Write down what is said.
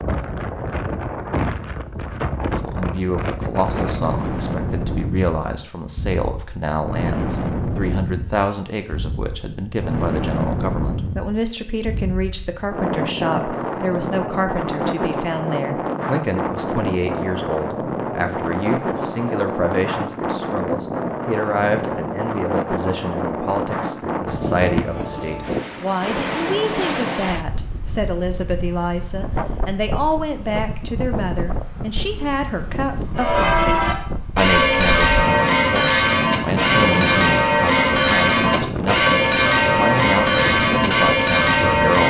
In view of the colossal sum expected to be realized from the sale of canal lands, 300,000 acres of which had been given by the general government. But when Mr. Peterkin reached the carpenter's shop, there was no carpenter to be found there. Lincoln was 28 years old. After a youth of singular privations and struggles, he had arrived at an enviable position in the politics and the society of the state. "Why didn't we think of that?" said Elizabeth Eliza, and they all went back to their mother, and she had her cup of coffee. I made the canvas on my horse. My entertainment came at the houses of friends who cost me nothing, finding out that it was 75 cents for a barrel